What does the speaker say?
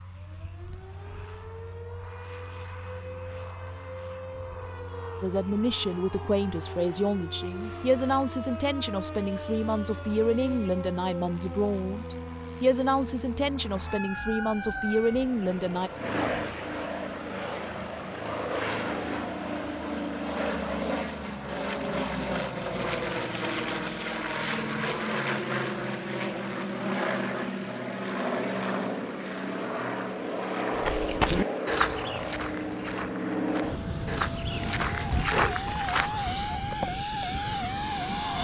His admonition with the quaintest phraseology, he has announced his intention of spending 3 months of the year in England and 9 months abroad. He has announced his intention of spending 3 months of the year in England and 9...